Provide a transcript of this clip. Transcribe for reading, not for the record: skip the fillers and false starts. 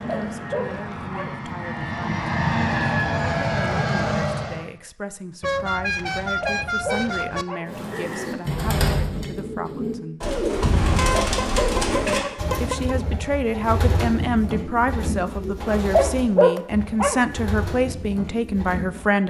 today, expressing surprise and gratitude for sundry unmerited gifts that I have written to the Frauenzens. If she has betrayed it, how could M.M. deprive herself of the pleasure of seeing me, and consent to her place being taken by her friend